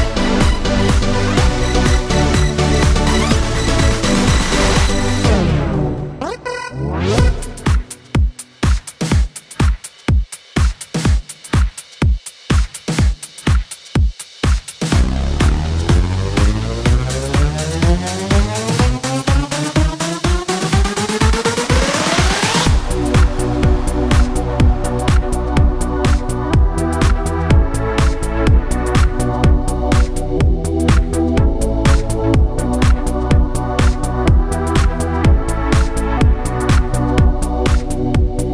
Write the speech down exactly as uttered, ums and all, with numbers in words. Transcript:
(no speech)